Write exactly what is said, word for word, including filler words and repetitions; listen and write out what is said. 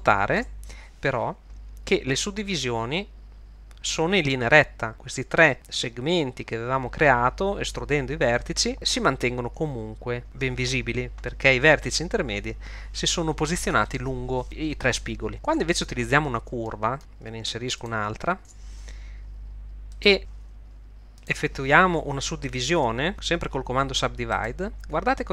notare però che le suddivisioni sono in linea retta. Questi tre segmenti che avevamo creato estrudendo i vertici si mantengono comunque ben visibili, perché i vertici intermedi si sono posizionati lungo i tre spigoli. Quando invece utilizziamo una curva, ve ne inserisco un'altra e effettuiamo una suddivisione sempre col comando subdivide, guardate